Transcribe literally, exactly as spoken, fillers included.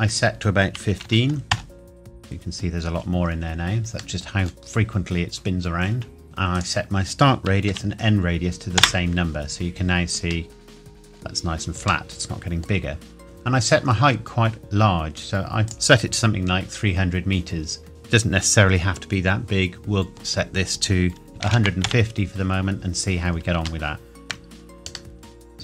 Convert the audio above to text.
I set to about fifteen. You can see there's a lot more in there now, so that's just how frequently it spins around. And I set my start radius and end radius to the same number, so you can now see that's nice and flat, it's not getting bigger. And I set my height quite large, so I set it to something like three hundred meters. It doesn't necessarily have to be that big. We'll set this to one hundred fifty for the moment and see how we get on with that.